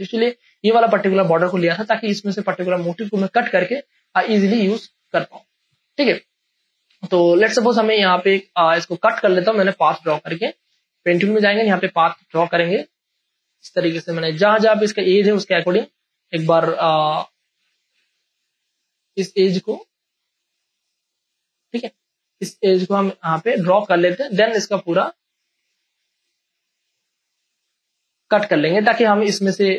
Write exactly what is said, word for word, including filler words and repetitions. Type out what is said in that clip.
इसलिए ये वाला पर्टिकुलर बॉर्डर को लिया था ताकि इसमें से पर्टिकुलर मोटिव को मैं कट करके इजीली यूज कर पाऊं। ठीक है, तो लेट्स सपोज हमें यहाँ पे आ, इसको कट कर लेता हूं मैंने पाथ ड्रॉ करके। पेन टूल में जाएंगे, यहाँ पे पाथ ड्रॉ करेंगे। इस तरीके से मैंने जहां जहां पे इसका एज है उसके अकॉर्डिंग एक बार आ, इस एज को, ठीक है, इस एज को हम यहाँ पे ड्रॉ कर लेते हैं। देन इसका पूरा कट कर लेंगे ताकि हम इसमें से